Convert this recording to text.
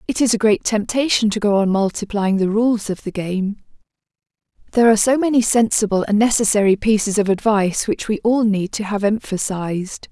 It is a great temptation to go on multiplying the rules of the game. There are so many sensible and necessary pieces of advice which we all need to have emphasized.